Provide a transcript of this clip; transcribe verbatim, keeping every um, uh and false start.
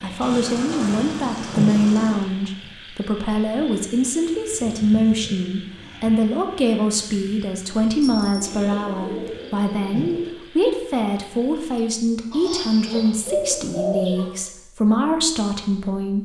I followed him and went back to the main lounge. The propeller was instantly set in motion, and the log gave our speed as twenty miles per hour. By then, we had fared four thousand eight hundred sixteen leagues from our starting point.